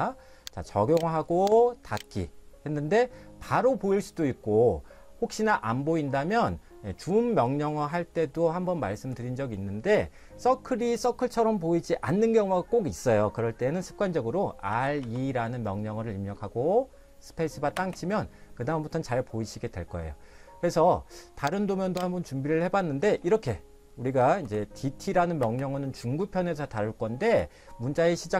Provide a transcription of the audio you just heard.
자, 적용하고 닫기 했는데 바로 보일 수도 있고 혹시나 안 보인다면 줌 명령어 할 때도 한번 말씀드린 적이 있는데 서클이 서클처럼 보이지 않는 경우가 꼭 있어요. 그럴 때는 습관적으로 RE라는 명령어를 입력하고 스페이스바 땅 치면 그 다음부터는 잘 보이시게 될 거예요. 그래서 다른 도면도 한번 준비를 해봤는데 이렇게 우리가 이제 DT라는 명령어는 중급편에서 다룰 건데 문자의 시작